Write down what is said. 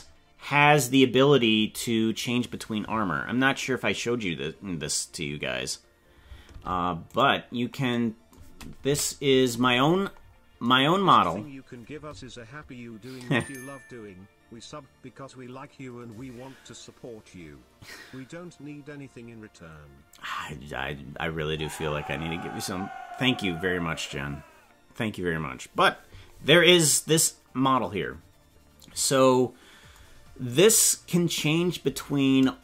has the ability to change between armor. I'm not sure if I showed you this to you guys. But you can... This is my own model. The thing you can give us is a happy you doing what you love doing. We sub because we like you and we want to support you. We don't need anything in return. I really do feel like I need to give you some... Thank you very much, Jen. Thank you very much. But there is this model here. So this can change between